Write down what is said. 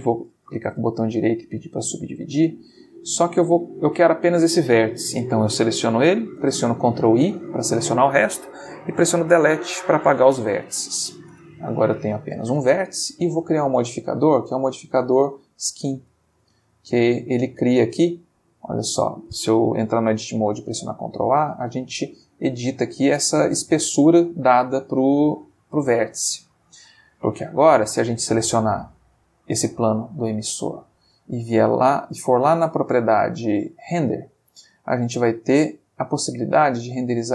Vou clicar com o botão direito e pedir para subdividir. Só que eu quero apenas esse vértice. Então eu seleciono ele, pressiono Ctrl I para selecionar o resto e pressiono Delete para apagar os vértices. Agora eu tenho apenas um vértice e vou criar um modificador, que é um modificador Skin. Que ele cria aqui, olha só, se eu entrar no Edit Mode e pressionar Ctrl A, a gente edita aqui essa espessura dada para o vértice. Porque agora, se a gente selecionar esse plano do emissor e for lá na propriedade Render, a gente vai ter a possibilidade de renderizar